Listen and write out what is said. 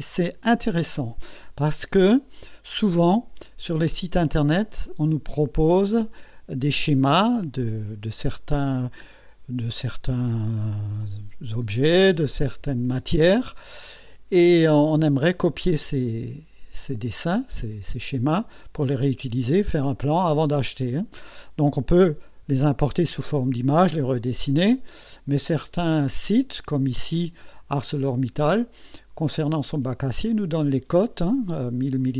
c'est intéressant parce que souvent sur les sites internet on nous propose des schémas de certains objets, de certaines matières, et on aimerait copier ces dessins, ces schémas, pour les réutiliser, faire un plan avant d'acheter. Donc on peut les importer sous forme d'images, les redessiner, mais certains sites, comme ici ArcelorMittal, concernant son bac acier, nous donnent les cotes, 1000 mm